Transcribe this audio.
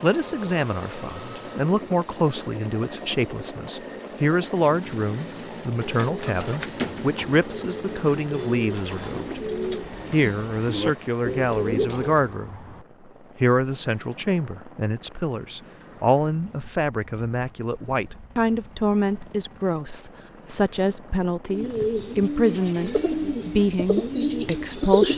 Let us examine our find, and look more closely into its shapelessness. Here is the large room, the maternal cabin, which rips as the coating of leaves is removed. Here are the circular galleries of the guardroom. Here are the central chamber and its pillars, all in a fabric of immaculate white. Kind of torment is gross, such as penalties, imprisonment, beating, expulsion.